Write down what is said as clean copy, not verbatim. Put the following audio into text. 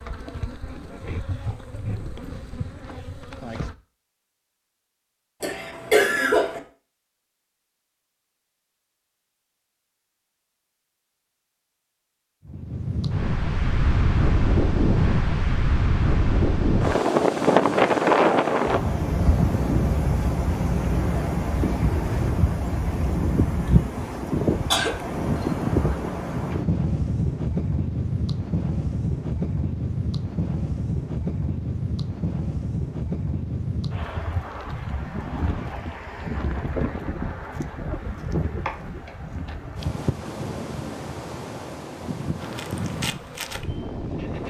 (no speech)